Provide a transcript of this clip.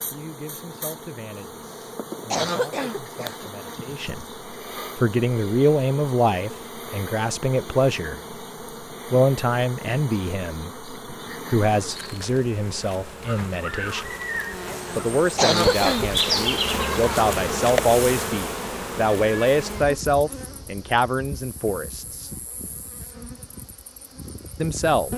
He gives himself to vanity, and gives himself to meditation, forgetting the real aim of life and grasping at pleasure, will in time envy him who has exerted himself in meditation. But the worst enemy thou canst meet, wilt thou thyself always be. Thou waylayest thyself in caverns and forests themselves.